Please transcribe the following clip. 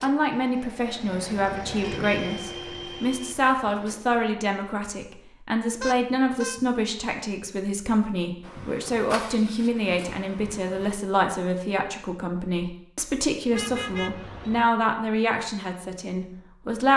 Unlike many professionals who have achieved greatness, Mr. Southard was thoroughly democratic and displayed none of the snobbish tactics with his company, which so often humiliate and embitter the lesser lights of a theatrical company. This particular sophomore, now that the reaction had set in, was